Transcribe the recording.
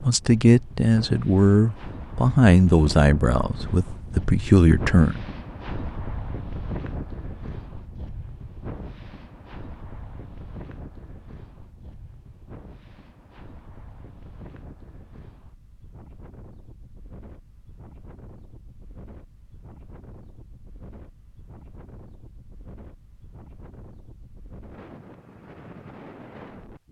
wants to get, as it were, behind those eyebrows with the peculiar turn.